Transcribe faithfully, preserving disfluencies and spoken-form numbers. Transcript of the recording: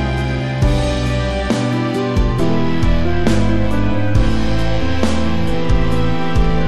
(no speech)